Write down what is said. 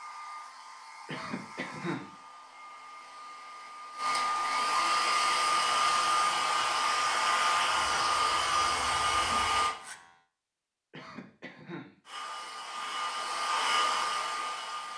(no speech)